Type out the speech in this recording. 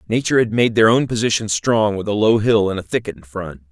Nature had made their own position strong with a low hill and a thicket in front.